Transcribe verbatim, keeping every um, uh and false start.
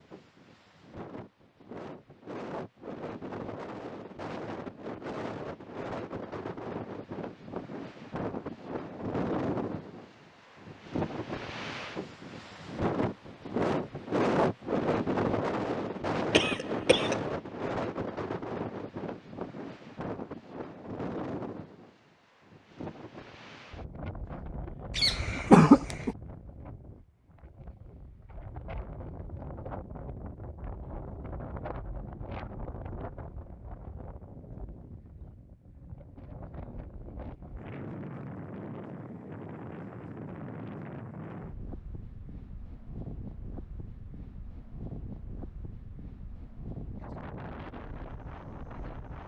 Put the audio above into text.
(no speech)